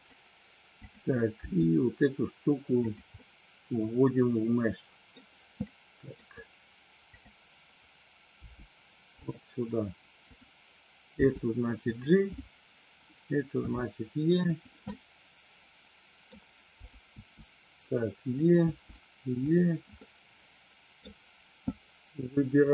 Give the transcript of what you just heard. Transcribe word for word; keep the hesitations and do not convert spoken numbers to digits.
Так, и вот эту штуку вводим в mesh. Так. Вот сюда. Это значит G, это значит E. Так, E, E. Выбираем.